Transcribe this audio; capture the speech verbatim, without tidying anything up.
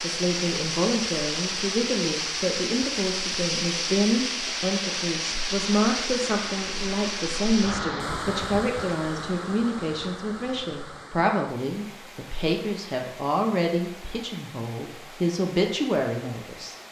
the sleeping involuntarily, he believed that the intercourse between Miss Byrne and Patrice was marked with something like the same mystery which characterized her communications with Reschli. Probably the papers have already pigeonholed his obituary notice.